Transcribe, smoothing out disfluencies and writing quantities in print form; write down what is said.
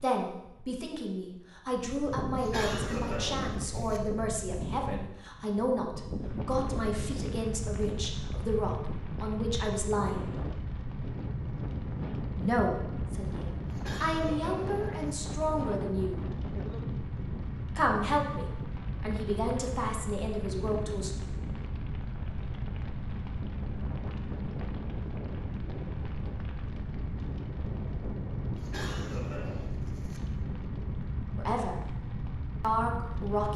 Then, bethinking me, I drew up my legs and by chance or the mercy of heaven, I know not, got my feet against the ridge of the rock on which I was lying. No, said he, I am younger and stronger than you. Come, help me. And he began to fasten the end of his rope to his... Forever. Dark, rocky.